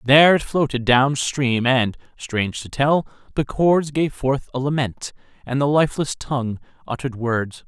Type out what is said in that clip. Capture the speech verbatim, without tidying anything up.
There it floated downstream, and, strange to tell, the chords gave forth a lament, and the lifeless tongue uttered words